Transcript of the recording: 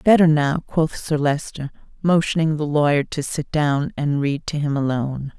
"Better now," quoth Sir Leicester, motioning the lawyer to sit down and read to him alone.